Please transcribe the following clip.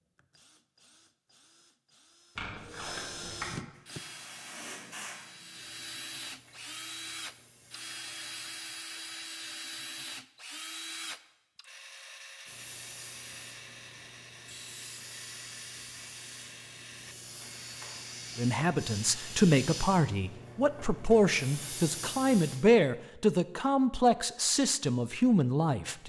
Inhabitants to make a party. What proportion does climate bear to the complex system of human life?